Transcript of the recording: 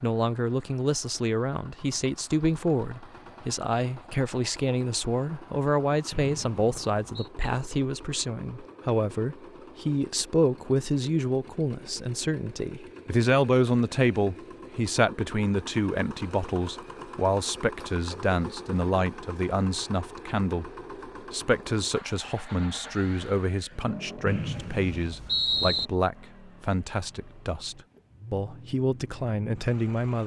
No longer looking listlessly around, he sat stooping forward, his eye carefully scanning the sward over a wide space on both sides of the path he was pursuing. However, he spoke with his usual coolness and certainty. With his elbows on the table, he sat between the two empty bottles, while spectres danced in the light of the unsnuffed candle. Spectres such as Hoffman strews over his punch-drenched pages like black, fantastic dust. Well, he will decline attending my mother.